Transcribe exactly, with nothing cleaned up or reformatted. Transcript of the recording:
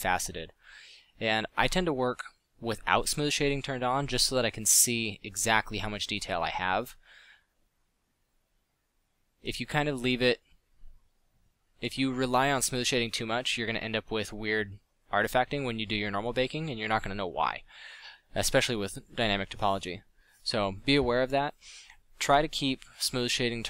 faceted. And I tend to work without smooth shading turned on just so that I can see exactly how much detail I have. If you kind of leave it, if you rely on smooth shading too much, you're going to end up with weird artifacting when you do your normal baking, and you're not going to know why, especially with dynamic topology. So be aware of that. Try to keep smooth shading turned